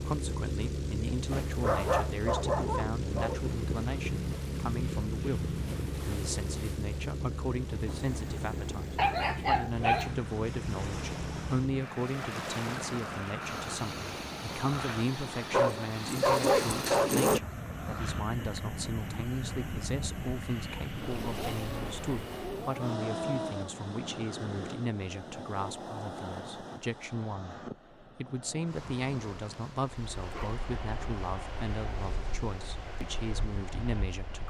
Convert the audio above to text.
Consequently, in the intellectual nature there is to be found a natural inclination coming from the will, in the sensitive nature according to the sensitive appetite, but in a nature devoid of knowledge, only according to the tendency of the nature to something. It comes of the imperfection of man's intellectual nature, that his mind does not simultaneously possess all things capable of being understood, but only a few things from which he is moved in a measure to grasp other things. Objection 1. It would seem that the angel does not love himself both with natural love and a love of choice, which he is moved in a measure to